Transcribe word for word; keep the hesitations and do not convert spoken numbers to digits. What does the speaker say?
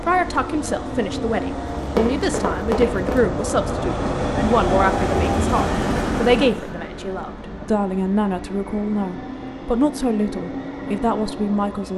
Friar Tuck himself finished the wedding. Only this time a different groom was substituted, and one more after the maiden's heart, for they gave her the man she loved. Darling and Nana to recall now, but not so little, if that was to be Michael's